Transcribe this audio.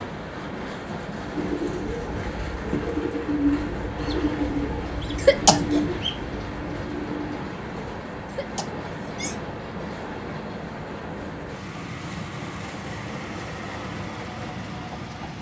(no speech)